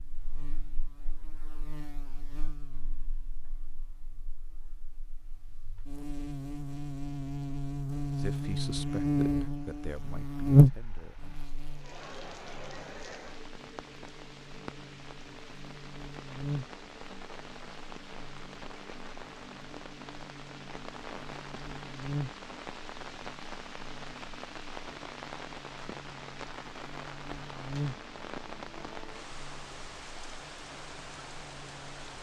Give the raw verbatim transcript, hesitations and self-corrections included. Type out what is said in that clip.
As if he suspected that there might be a tender.